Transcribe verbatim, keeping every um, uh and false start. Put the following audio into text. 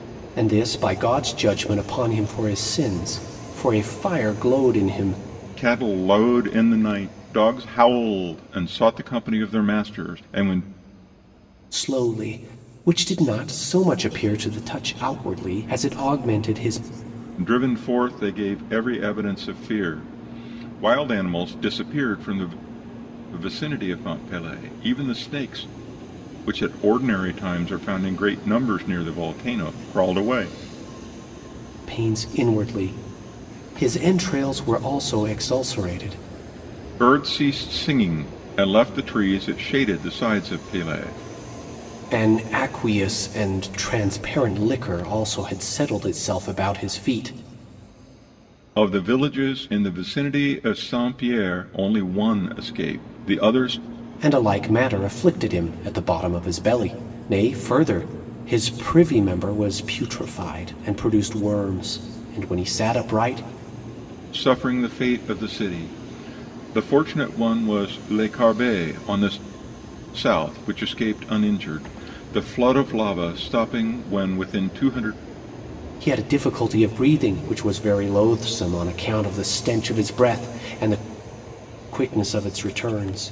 and this by God's judgment upon him for his sins, for a fire glowed in him. Cattle lowed in the night, dogs howled and sought the company of their masters, and went slowly, which did not so much appear to the touch outwardly as it augmented his. Driven forth, they gave every evidence of fear. Wild animals disappeared from the vicinity of Mount Pelée, even the snakes, which at ordinary times are found in great numbers near the volcano, crawled away. Pains inwardly. His entrails were also exulcerated. Birds ceased singing and left the trees that shaded the sides of Pelée. An aqueous and transparent liquor also had settled itself about his feet. Of the villages in the vicinity of Saint-Pierre, only one escaped. The others... And a like matter afflicted him at the bottom of his belly. Nay, further, his privy member was putrefied and produced worms, and when he sat upright... Suffering the fate of the city. The fortunate one was Les Carbets on the south, which escaped uninjured, the flood of lava stopping when within two hundred... He had a difficulty of breathing, which was very loathsome on account of the stench of his breath and the quickness of its returns.